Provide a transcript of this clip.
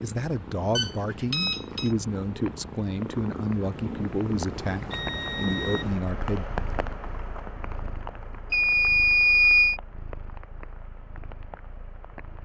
"Is that a dog barking?" he was known to exclaim to an unlucky pupil whose attack in the opening arpeggio